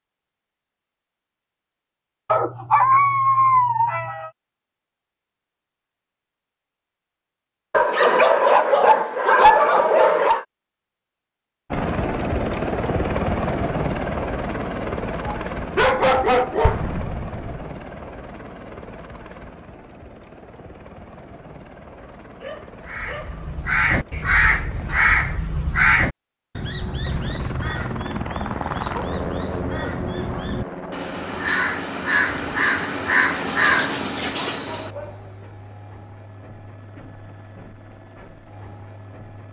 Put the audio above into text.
(no speech)